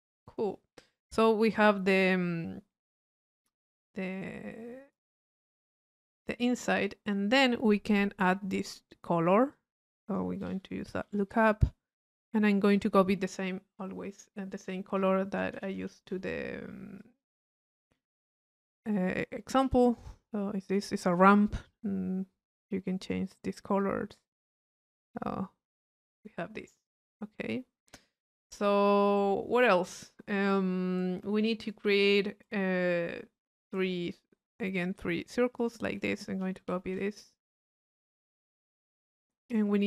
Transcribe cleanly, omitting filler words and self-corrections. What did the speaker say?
Cool. So we have the inside, and then we can add this color. So we're going to use that lookup, and I'm going to copy the same always, the same color that I used to the example. So if this is a ramp, you can change these colors. So we have this. Okay. So what else? We need to create three circles like this. I'm going to copy this, and we need